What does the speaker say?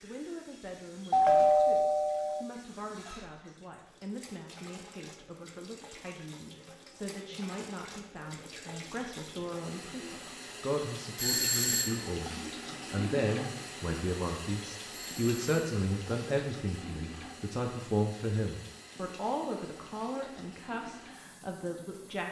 The window of his bedroom was open too. He must have already put out his wife, and Miss Mapp made haste over her little tidying, so that she might not be found a transgressor through her own pretext. God has supported me through all. And then, my dear Marquise, he would certainly have done everything for you that I performed for him. For all over the collar and cuffs of the jacket